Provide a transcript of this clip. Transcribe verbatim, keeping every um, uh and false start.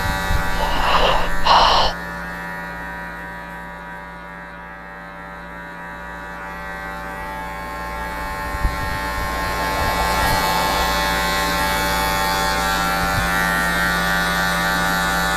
(no speech)